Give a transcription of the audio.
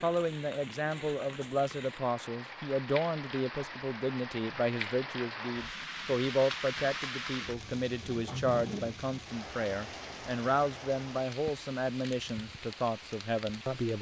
Following the example of the blessed apostles, he adorned the episcopal dignity by his virtuous deeds, for he both protected the people committed to his charge by constant prayer, and roused them by wholesome admonitions to thoughts of heaven.